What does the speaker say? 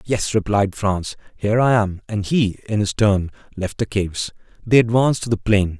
"Yes," replied Franz, "here I am," and he, in his turn, left the caves. They advanced to the plain.